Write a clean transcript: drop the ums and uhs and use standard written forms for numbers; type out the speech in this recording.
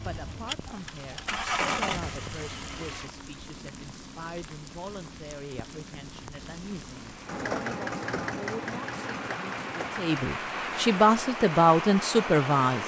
But apart from hair, there are other prejudices, suspicious, and inspired involuntary apprehension and uneasiness. Madame's mother would not sit down to the table. She bustled about and supervised.